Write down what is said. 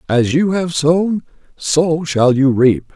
As you have sown, so shall you reap.